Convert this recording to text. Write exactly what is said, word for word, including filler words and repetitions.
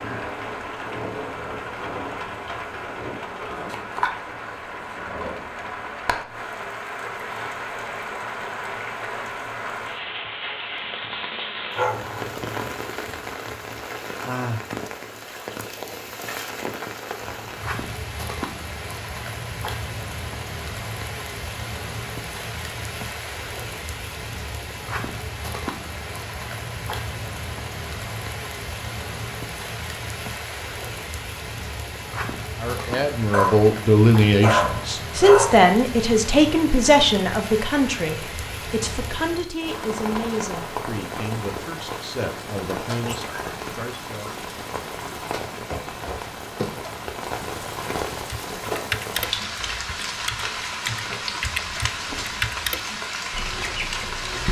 À. Our admirable delineations. Since then, it has taken possession of the country. Its fecundity is amazing. Creating the first set of the finest Christ-like.